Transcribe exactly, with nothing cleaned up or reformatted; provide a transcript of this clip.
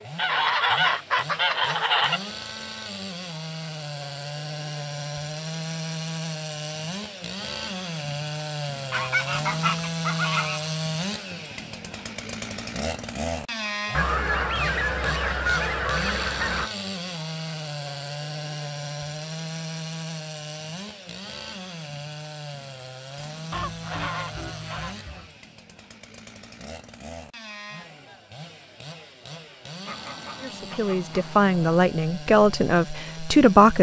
Achilles defying the lightning, skeleton of Tutabaka